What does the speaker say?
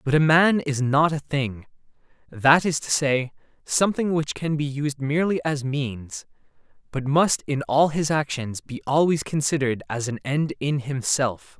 But a man is not a thing. That is to say, something which can be used merely as means, but must in all his actions be always considered as an end in himself.